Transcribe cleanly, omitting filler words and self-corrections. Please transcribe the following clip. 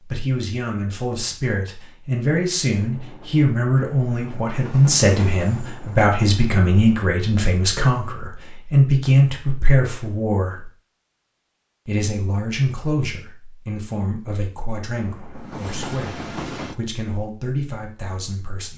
But he was young and full of spirit, and very soon he remembered only what had been said to him about his becoming a great and famous conqueror, and began to prepare for war. It is a large enclosure in form of a quadrangle or square, which can hold 35,000 persons.